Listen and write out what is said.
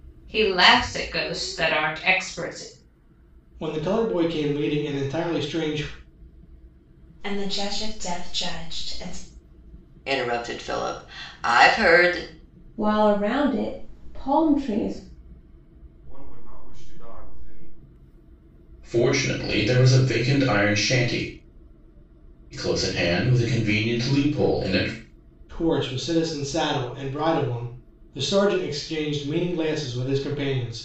He laughs at ghosts that aren't experts. When the colored boy came leading an entirely strange... And the judge of death judged and... interrupted Philip. I've heard... While around it, palm trees... One would not wish to die with any... Fortunately, there was a vacant iron shanty, close at hand with a convenient loophole in it. Torch was Citizen's saddle and bridle one. The sergeant exchanged meaning glances with his companions.